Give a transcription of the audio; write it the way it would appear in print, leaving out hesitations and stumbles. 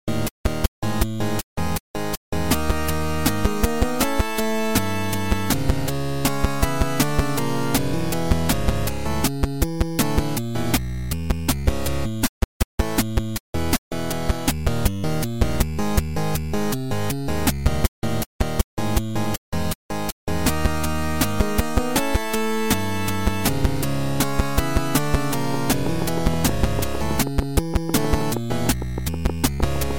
(no speech)